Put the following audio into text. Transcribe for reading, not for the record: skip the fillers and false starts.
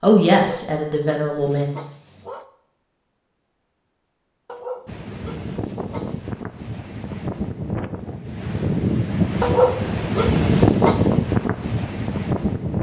Oh yes, added the venerable man.